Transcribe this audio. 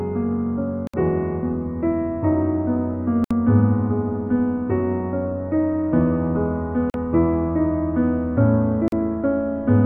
(no speech)